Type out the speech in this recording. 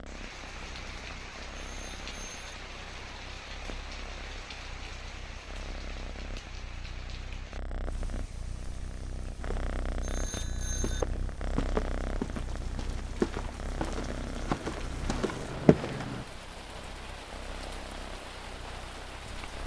(no speech)